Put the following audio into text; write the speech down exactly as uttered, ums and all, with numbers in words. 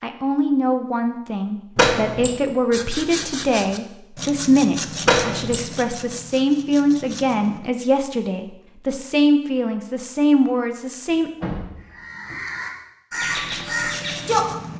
I only know one thing, that if it were repeated today, this minute, I should express the same feelings again as yesterday. The same feelings, the same words, the same... Don't...